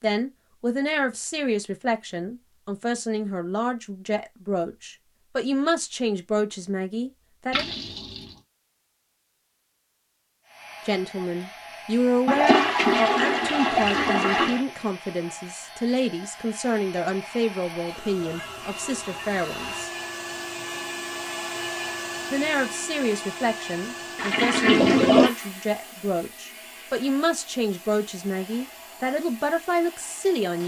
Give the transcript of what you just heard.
Then, with an air of serious reflection, unfastening her large jet brooch. "But you must change brooches, Maggie. Gentlemen, you are aware that apt to impart these imprudent confidences to ladies concerning their unfavourable opinion of Sister Fair Ones." With an air of serious reflection, unfastening her large jet brooch. "But you must change brooches, Maggie. That little butterfly looks silly on you."